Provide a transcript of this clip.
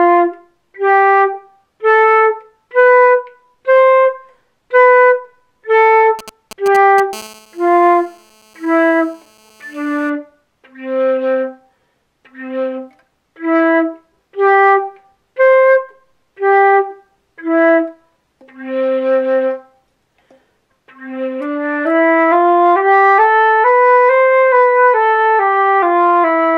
(no speech)